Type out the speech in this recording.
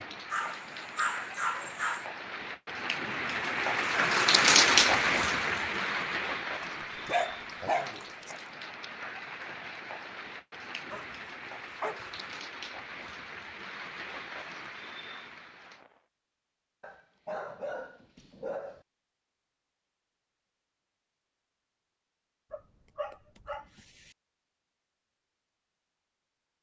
(no speech)